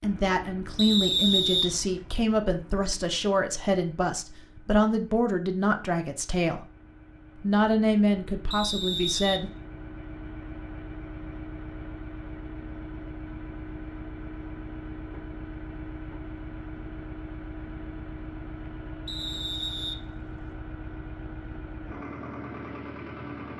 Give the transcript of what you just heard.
And that uncleanly image of deceit came up and thrust ashore its head and bust, but on the border did not drag its tail. Not an amen could possibly be said.